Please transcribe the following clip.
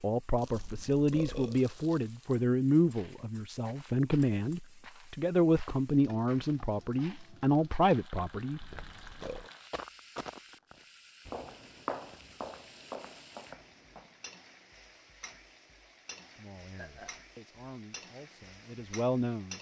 All proper facilities will be afforded for the removal of yourself and command, together with company arms and property, and all private property, small area. Its army also, it is well known,